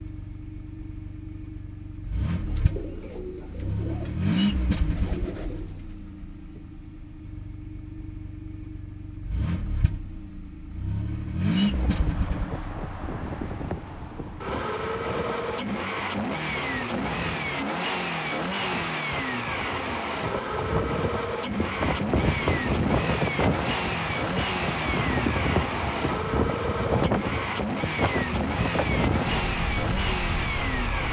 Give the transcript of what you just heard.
(no speech)